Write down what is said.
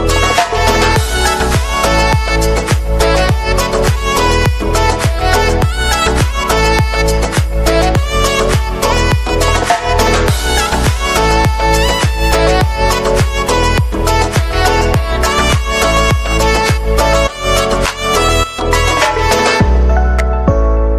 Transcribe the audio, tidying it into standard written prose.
(no speech)